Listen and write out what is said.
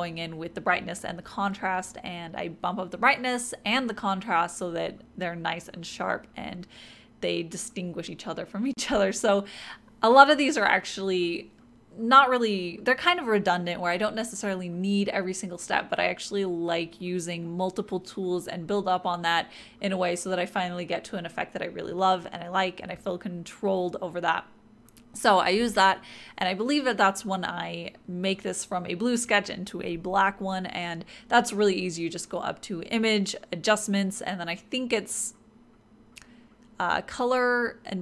going in with the brightness and the contrast, and I bump up the brightness and the contrast so that they're nice and sharp and they distinguish each other from each other. So a lot of these are actually not really, they're kind of redundant where I don't necessarily need every single step, but I actually like using multiple tools and build up on that in a way so that I finally get to an effect that I really love and I like and I feel controlled over that. So I use that, and I believe that that's when I make this from a blue sketch into a black one, and that's really easy. You just go up to image, adjustments, and then I think it's color and